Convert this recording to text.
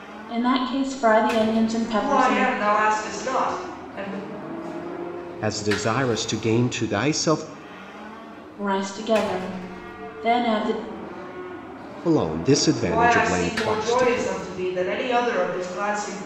In that case, fry the onions and peppers. Why, thou askest not. As desirous to gain to thyself. Rise together. Then add the... Alone, this advantage of laying plastic. Why, I see more joyous unto thee than any other of this glancing